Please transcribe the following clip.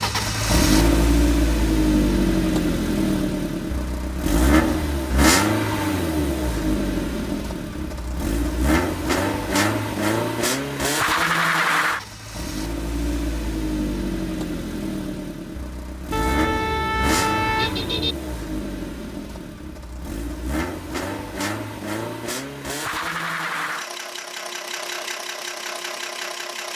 (no speech)